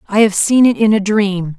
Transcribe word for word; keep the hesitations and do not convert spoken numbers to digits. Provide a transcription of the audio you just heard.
I have seen it in a dream.